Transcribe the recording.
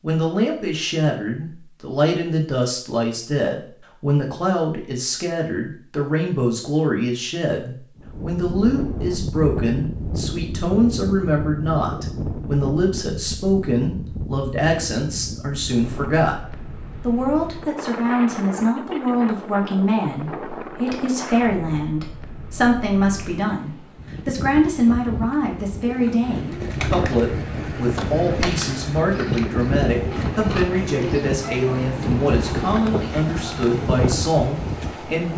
When the lamp is shattered, the light in the dust lies dead. When the cloud is scattered, the rainbow's glory is shed. When the lute is broken, sweet tones are remembered not. When the lips have spoken, loved accents are soon forgot. The world that surrounds him is not the world of working man. It is fairyland. Something must be done. This Grandison might arrive this very day. Couplet, with all pieces markedly dramatic, have been rejected as alien from what is commonly understood by song, and